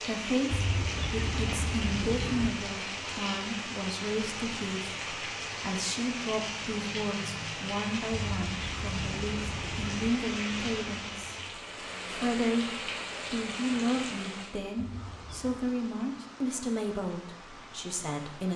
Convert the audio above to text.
Her face, with its indefinable charm, was raised to his as she dropped these words one by one from the lips in lingering cadence. "Frederick, do you love me, then, so very much?" "Mr. Maybold," she said in